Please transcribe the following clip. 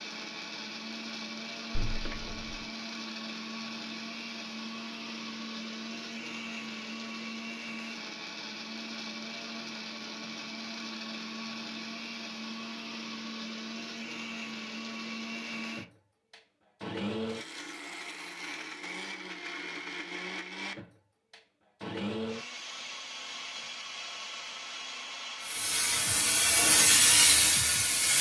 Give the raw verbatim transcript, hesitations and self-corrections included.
(no speech)